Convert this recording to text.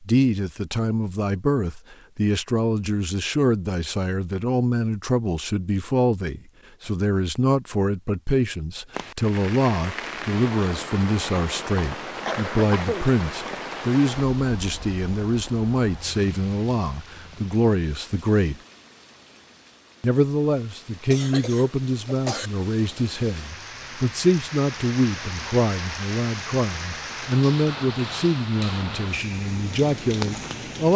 Deed, at the time of thy birth, the astrologers assured thy sire that all manner trouble should befall thee. So there is naught for it but patience, till Allah deliver us from this our strait." Replied the Prince, "There is no majesty and there is no might save in Allah, the Glorious, the Great." Nevertheless, the King neither opened his mouth nor raised his head, but ceased not to weep and cry with a loud crying, and lament with exceeding lamentation, and ejaculate,